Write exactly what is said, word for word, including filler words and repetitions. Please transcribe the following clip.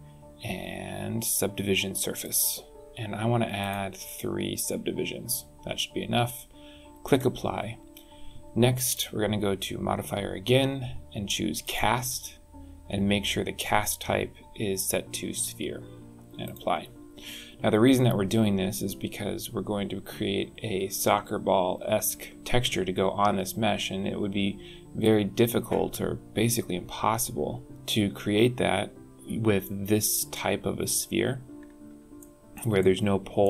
and subdivision surface. And I want to add three subdivisions. That should be enough. Click apply. Next, we're going to go to modifier again and choose cast, and make sure the cast type is set to sphere, and apply. Now the reason that we're doing this is because we're going to create a soccer ball-esque texture to go on this mesh, and it would be very difficult or basically impossible to create that with this type of a sphere where there's no pole